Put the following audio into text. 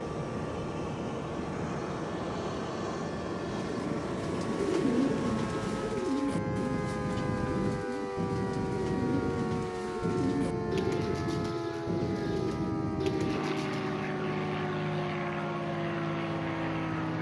(no speech)